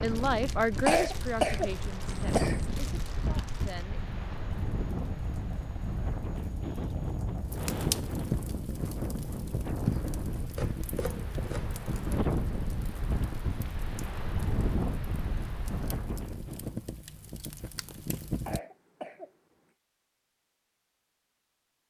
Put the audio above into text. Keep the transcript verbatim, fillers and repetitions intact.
In life, our greatest preoccupation is that then